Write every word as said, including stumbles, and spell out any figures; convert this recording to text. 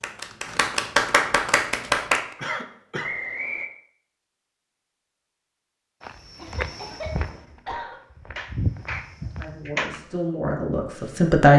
Still more of a look, so sympathize.